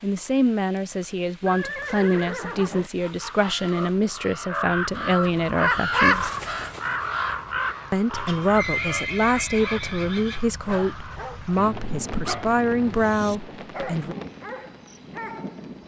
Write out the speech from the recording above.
In the same manner, says he, as want of cleanliness, of decency, or discretion in a mistress are found to alienate our affections. And Robert was at last able to remove his coat, mop his perspiring brow, and